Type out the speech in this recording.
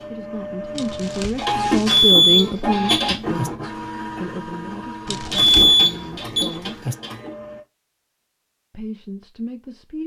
It is my intention to erect a small building upon the footprint and open modest patience to make the speedy